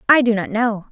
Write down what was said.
I do not know.